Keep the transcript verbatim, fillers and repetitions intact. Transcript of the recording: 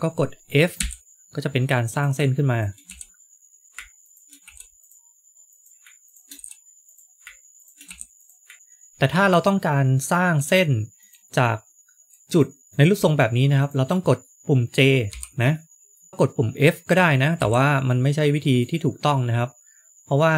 ก็กด F ก็จะเป็นการสร้างเส้นขึ้นมาแต่ถ้าเราต้องการสร้างเส้นจากจุดในรูปทรงแบบนี้นะครับเราต้องกดปุ่ม J นะกดปุ่ม F ก็ได้นะแต่ว่ามันไม่ใช่วิธีที่ถูกต้องนะครับเพราะว่า